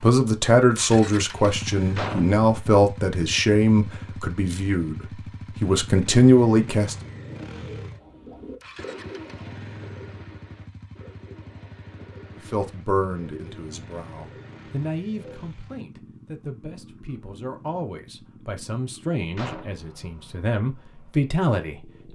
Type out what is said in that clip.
Because of the tattered soldier's question, he now felt that his shame could be viewed. He was continually casting. He felt burned into his brow. The naive complaint that the best peoples are always, by some strange, as it seems to them, fatality,